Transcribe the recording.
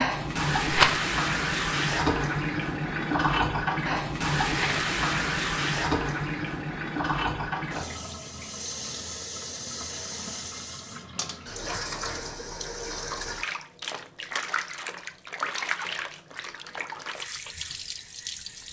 (no speech)